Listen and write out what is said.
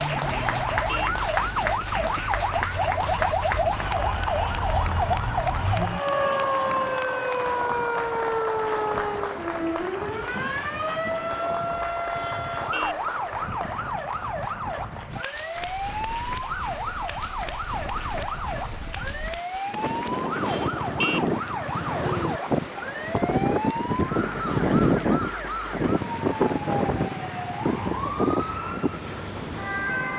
(no speech)